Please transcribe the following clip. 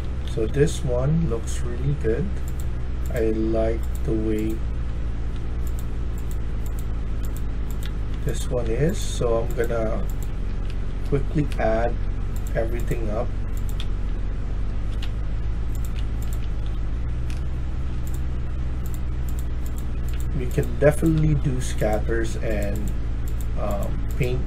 So this one looks really good. I like the way this one is, so I'm gonna quickly add everything up. We can definitely do scatters and paint